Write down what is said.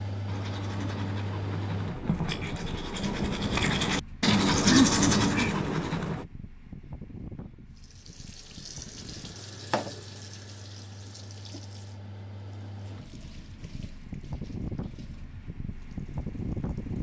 (no speech)